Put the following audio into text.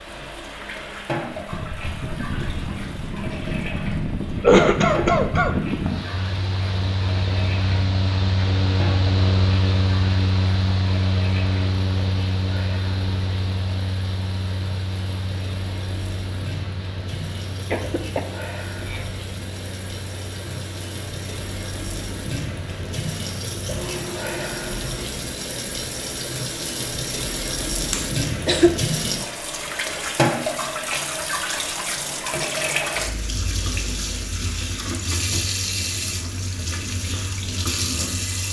(no speech)